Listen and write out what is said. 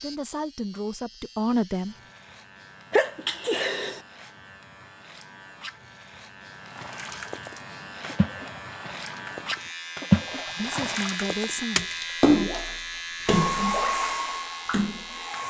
When the Sultan rose up to honor them, "This is my brother's son."